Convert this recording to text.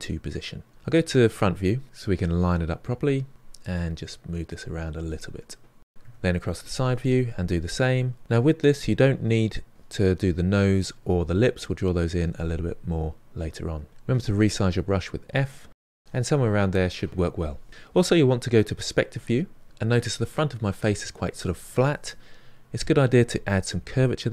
to position. I'll go to front view so we can line it up properly and just move this around a little bit. Then across the side view and do the same. Now with this you don't need to do the nose or the lips, we'll draw those in a little bit more later on. Remember to resize your brush with F, and somewhere around there should work well. Also you want to go to perspective view and notice the front of my face is quite sort of flat. It's a good idea to add some curvature